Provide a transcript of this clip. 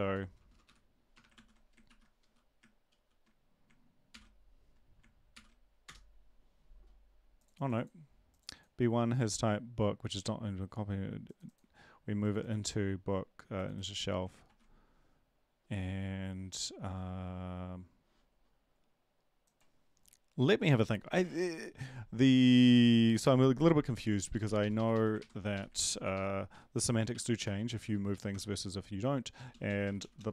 So oh no, B1 has type book, which is not into a copy. We move it into book, into shelf, and let me have a think. So I'm a little bit confused because I know that the semantics do change if you move things versus if you don't, and the